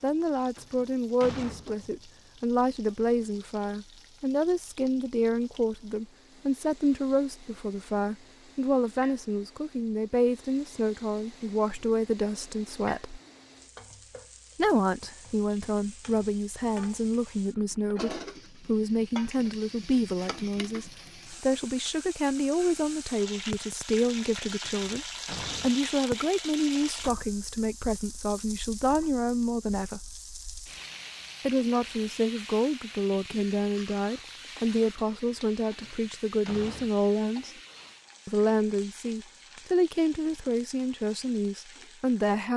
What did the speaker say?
Then the lads brought in wood and split it, and lighted a blazing fire, and others skinned the deer and quartered them, and set them to roast before the fire, and while the venison was cooking they bathed in the snow torrent and washed away the dust and sweat. "Now, Aunt," he went on, rubbing his hands and looking at Miss Noble, who was making tender little beaver-like noises, "there shall be sugar candy always on the table for you to steal and give to the children, and you shall have a great many new stockings to make presents of, and you shall darn your own more than ever." It was not for the sake of gold that the Lord came down and died, and the apostles went out to preach the good news in all lands, the land and sea, till he came to the Thracian Chersonese, and there